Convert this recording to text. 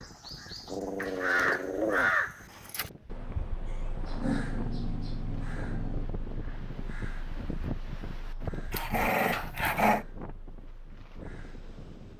(no speech)